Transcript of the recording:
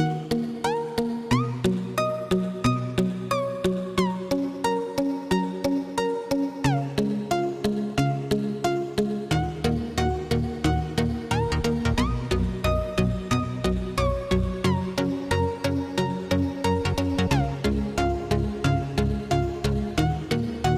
(no speech)